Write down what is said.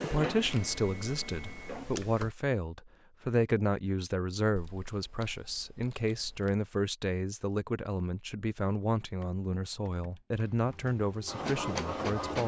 Partitions still existed, but water failed, for they could not use their reserve, which was precious, in case during the first days the liquid element should be found wanting on lunar soil. It had not turned over sufficiently for its fall.